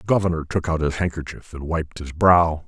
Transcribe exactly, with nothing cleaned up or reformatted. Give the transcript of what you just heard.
governor took out his handkerchief and wiped his brow.